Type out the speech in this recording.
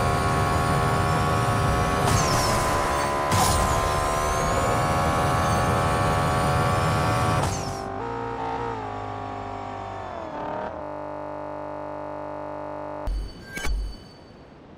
(no speech)